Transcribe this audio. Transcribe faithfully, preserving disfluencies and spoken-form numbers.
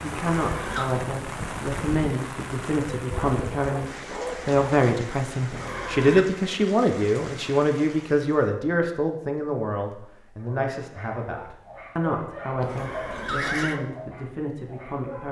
You cannot, however, recommend it definitively upon the parents. They are very depressing. She did it because she wanted you, and she wanted you because you are the dearest old thing in the world, and the nicest to have about. I cannot, however, recommend it definitively upon the parents.